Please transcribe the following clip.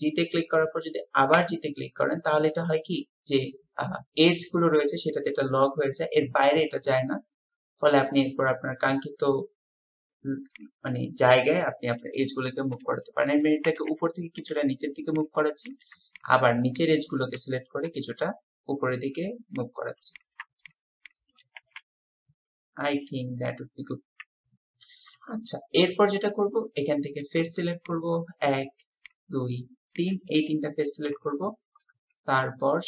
জিতে ক্লিক করার পর যদি আবার জিতে ক্লিক করেন তাহলে এটা হয় কি যে এজ গুলো রয়েছে সেটাতে এটা লগ হয়ে যায়, এর বাইরে এটা যায় না। ফলে আপনি এরপর আপনার কাঙ্ক্ষিত মানে জায়গায় আপনি আপনার এজ গুলোকে মুভ করতে পারেন। আমি এটাকে উপর থেকে কিছুটা নিচের দিকে মুভ করাচ্ছি, আবার নিচের এজ গুলোকে সিলেক্ট করে কিছুটা উপরের দিকে মুভ করাচ্ছি। I think that would be good. আচ্ছা, এরপর যেটা করব এখান থেকে ফেস সিলেক্ট করব, 1 2 3 এই তিনটা ফেস সিলেক্ট করব। তারপর